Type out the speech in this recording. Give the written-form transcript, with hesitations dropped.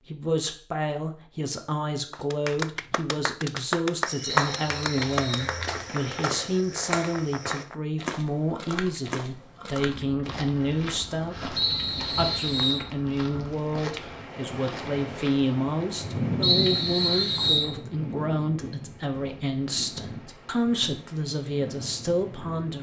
He was pale, his eyes glowed, he was exhausted in every limb, but he seemed suddenly to breathe more easily, taking a new step, uttering a new word. His wit lay foremost. The old woman coughed and groaned at every instant. Conscious Lizaveta still pondered